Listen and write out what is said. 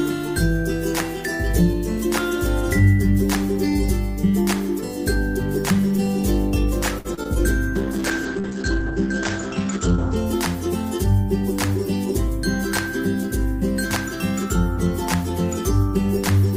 (no speech)